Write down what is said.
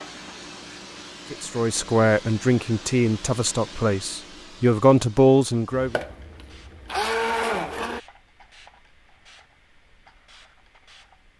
Fitzroy Square and drinking tea in Tavistock Place. You have gone to balls in Grosvenor.